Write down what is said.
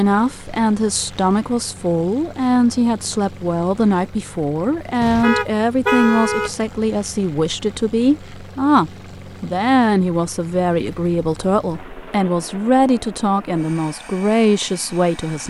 enough, and his stomach was full, and he had slept well the night before, and everything was exactly as he wished it to be, then he was a very agreeable turtle, and was ready to talk in the most gracious way to his